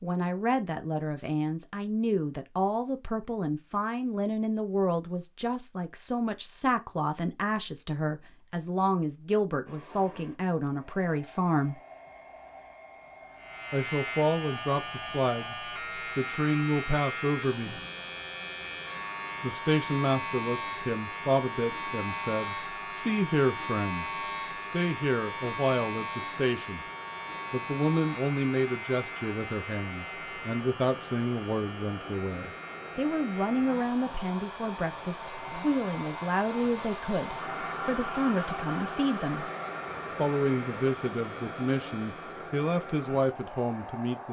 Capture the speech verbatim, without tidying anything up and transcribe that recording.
When I read that letter of Anne's, I knew that all the purple and fine linen in the world was just like so much sackcloth and ashes to her as long as Gilbert was sulking out on a prairie farm. I shall fall and drop the flag. The train will pass over me. The station master looked at him, thought a bit, then said, "See here, friend, stay here a while at the station." But the woman only made a gesture with her hand, and without saying a word went away. They were running around the pen before breakfast, squealing as loudly as they could, for the farmer to come and feed them. Following the visit of the commission, he left his wife at home to meet the